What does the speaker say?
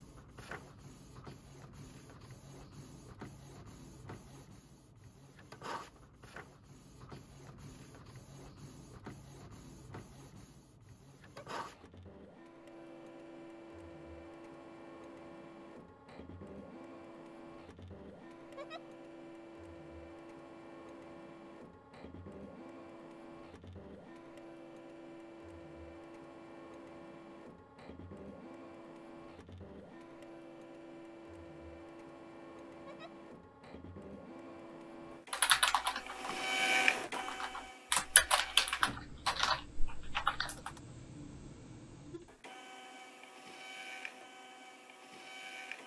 (no speech)